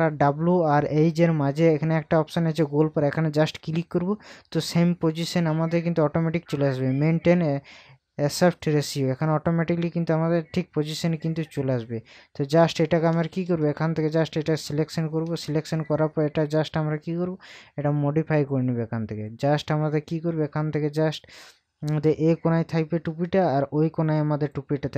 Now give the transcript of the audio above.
W আর H এর মাঝে এখানে একটা অপশান আছে গোল পর, এখানে জাস্ট ক্লিক করব তো সেম পজিশন আমাদের কিন্তু অটোমেটিক চলে আসবে। মেনটেন অ্যাসেপ্ট রেশিও, এখানে অটোমেটিকলি কিন্তু আমাদের ঠিক পজিশনে কিন্তু চলে আসবে। তো জাস্ট এটাকে আমরা কী করবো, এখান থেকে জাস্ট এটা সিলেকশন করব, সিলেকশন করার পর এটা জাস্ট আমরা কী করব, এটা মডিফাই করে নেব। এখান থেকে জাস্ট আমাদের কী করবো, এখান থেকে জাস্ট আমাদের এ কোনায় থাকবে টুপিটা আর ওই কোনায় আমাদের টুপিটা